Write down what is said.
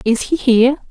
Is he here?